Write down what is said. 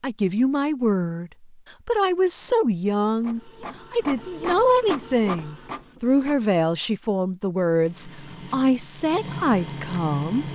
I give you my word. But I was so young. I didn't know anything. Through her veil she formed the words, I said I'd come.